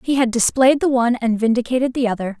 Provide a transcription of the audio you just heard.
He had displayed the one and vindicated the other.